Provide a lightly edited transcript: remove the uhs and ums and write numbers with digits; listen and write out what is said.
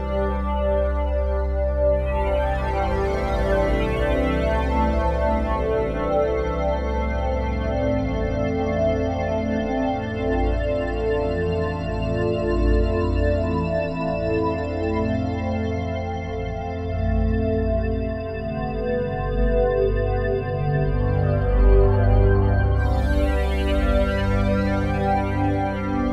(no speech)